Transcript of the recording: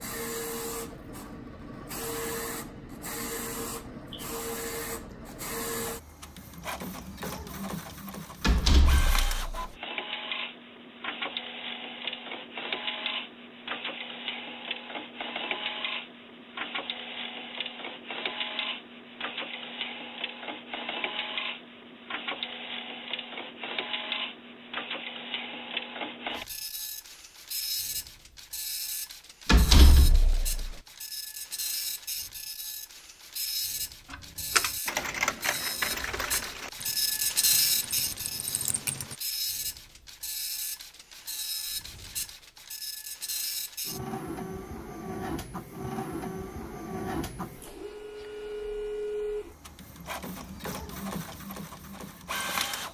(no speech)